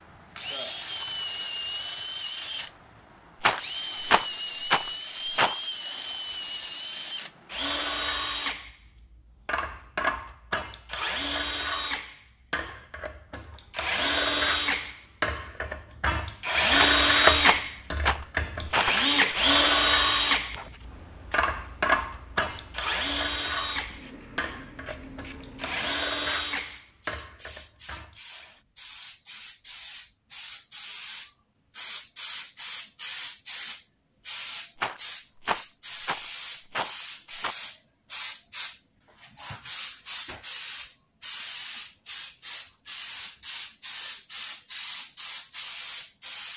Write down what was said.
(no speech)